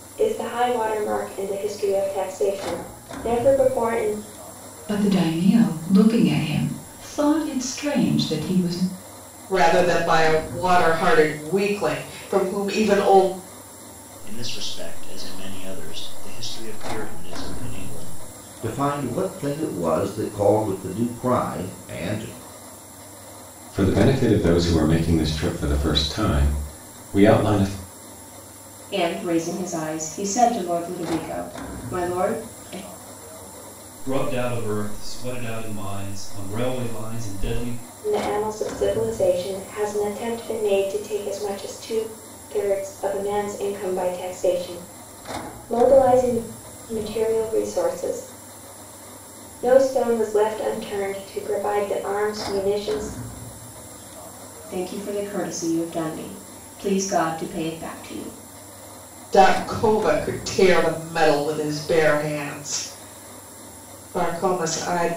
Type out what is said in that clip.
is the high water mark in the history of taxation. Never before in... But the daimyo, looking at him, thought it strange that he was... rather than by a water-hearted weakling, from whom even old... In this respect, as in many others, the history of Puritanism in England... To find what thing it was that called with the due cry, and... For the benefit of those who are making this trip for the first time, we outline a... And, raising his eyes, he said to Lord Ludovico, "My lord..." Rubbed out of earth, sweated out in mines, on railway lines and deadly... In the annals of civilization, has an attempt been made to take as much as 2/3 of a man's income by taxation, mobilizing material resources. No stone was left unturned to provide the arms, munitions... Thank you for the courtesy you have done me. Please God to pay it back to you. Darkova could tear the metal with his bare hands. Barcomas eyed